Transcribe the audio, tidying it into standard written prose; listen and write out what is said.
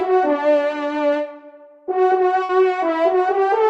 (no speech)